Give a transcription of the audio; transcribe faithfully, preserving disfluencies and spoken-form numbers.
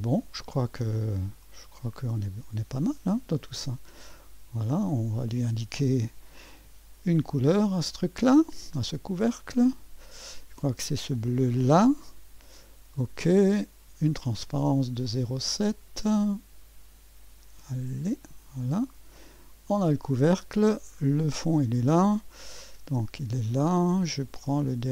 Bon, je crois que je crois qu'on est, on est pas mal hein, dans tout ça. Voilà, on va lui indiquer une couleur à ce truc-là, à ce couvercle. Je crois que c'est ce bleu-là. Ok, une transparence de zéro virgule sept. Allez, voilà. On a le couvercle, le fond il est là. Donc il est là, je prends le dernier.